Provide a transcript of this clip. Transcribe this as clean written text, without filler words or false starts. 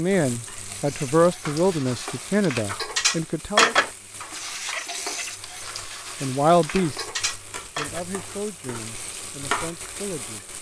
Man had traversed the wilderness to Canada and could tell it and wild beasts and of his sojourn in the French villages.